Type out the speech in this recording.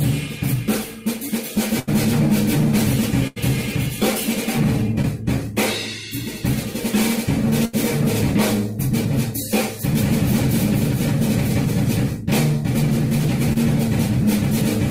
(no speech)